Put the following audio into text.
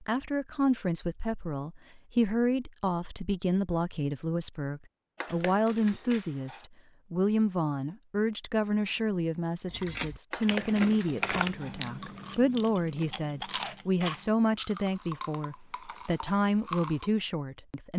After a conference with Pepperrell, he hurried off to begin the blockade of Louisbourg. A wild enthusiast, William Vaughan, urged Governor Shirley of Massachusetts to make an immediate counterattack. "Good Lord," he said, "we have so much to thank thee for. The time will be too short."